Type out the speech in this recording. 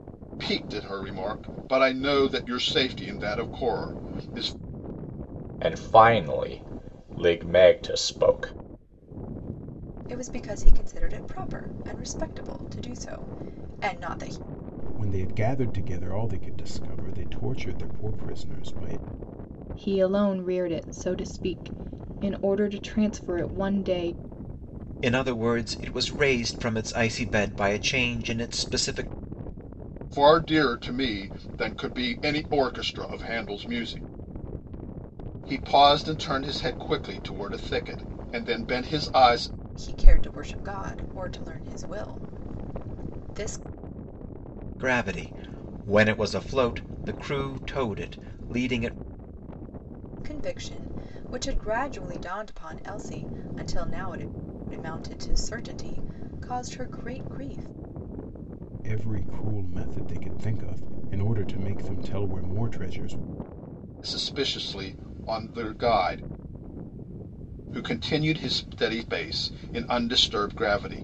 piqued at her remark, "but I know that your safety and that of Cora is..." And finally, Lig Magte spoke. It was because he considered it proper and respectable to do so, and not that he... When they had gathered together all they could discover, they tortured their poor prisoners by... He alone reared it, so to speak, in order to transfer it one day. In other words, it was raised from its icy bed by a change in its specific... Far dearer to me than could be any orchestra of Handel's music. He paused and turned his head quickly toward a thicket, and then bent his eyes... He cared to worship God, or to learn his will. This... Gravity. When it was afloat, the crew towed it, leading it... Conviction, which had gradually dawned upon Elsie, until now it had amounted to certainty, caused her great grief. Every cruel method they could think of, in order to make them tell where more treasures were. Suspiciously on their guide, who continued his steady pace in undisturbed gravity.